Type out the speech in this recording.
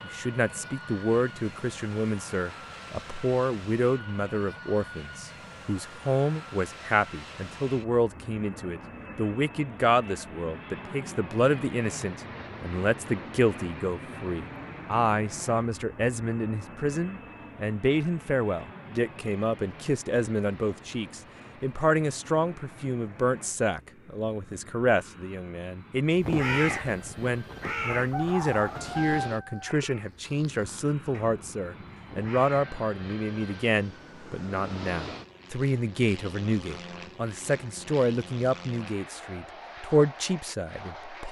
You should not speak the word to a Christian woman, sir, a poor, widowed mother of orphans, whose home was happy until the world came into it, the wicked, godless world that takes the blood of the innocent and lets the guilty go free. I saw Mr. Esmond in his prison and bade him farewell. Dick came up and kissed Esmond on both cheeks, imparting a strong perfume of burnt sack, along with his caress to the young man. It may be in years hence, when our knees and our tears and our contrition have changed our sinful hearts, sir, and wrought our pardon, we may meet again, but not now. 3 in the gate over Newgate, on the 2nd story looking up Newgate Street, toward Cheapside,